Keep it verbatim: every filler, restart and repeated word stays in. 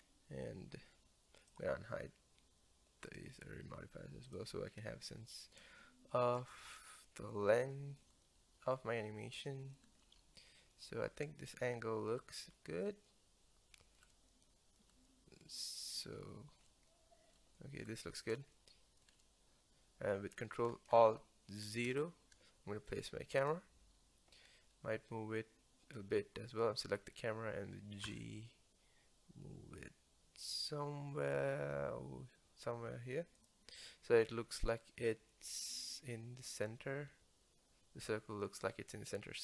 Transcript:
and go down and hide these other modifiers as well, so I can have a sense of the length of my animation. So I think this angle looks good. So okay, this looks good. And with Control Alt zero, I'm going to place my camera. Might move it a bit as well. Select the camera and with G, move it somewhere, somewhere here, so it looks like it's in the center. The circle looks like it's in the center